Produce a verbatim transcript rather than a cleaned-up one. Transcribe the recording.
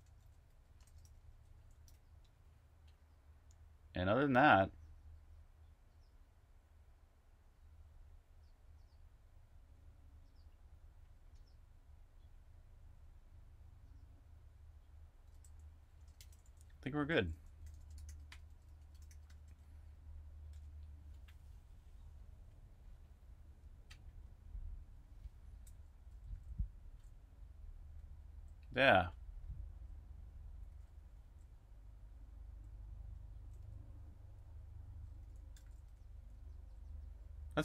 And other than that, I think we're good. Yeah.